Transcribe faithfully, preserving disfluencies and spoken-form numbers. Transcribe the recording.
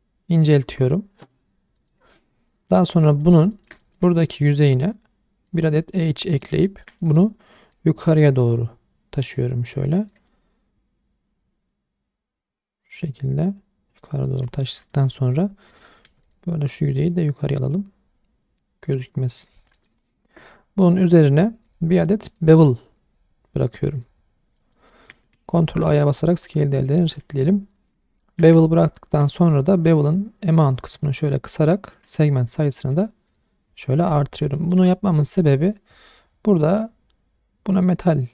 inceltiyorum. Daha sonra bunun buradaki yüzeyine bir adet H ekleyip bunu yukarıya doğru taşıyorum şöyle. Şu şekilde yukarı doğru taşıdıktan sonra böyle şu yüzeyi de yukarıya alalım. Gözükmesin. Bunun üzerine bir adet bevel bırakıyorum. Ctrl A'ya basarak scale değerlerini resetleyelim. Bevel bıraktıktan sonra da bevel'ın amount kısmını şöyle kısarak segment sayısını da şöyle artırıyorum. Bunu yapmamın sebebi burada buna metal